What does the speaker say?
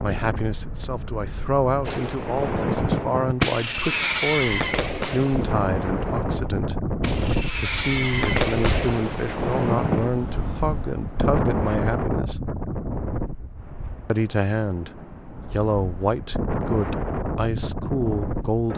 My happiness itself do I throw out into all places far and wide, 'twixt orient, noontide, and occident, to see if many human fish will not learn to hug and tug at my happiness. Ready to hand, yellow, white, good, ice cool, golden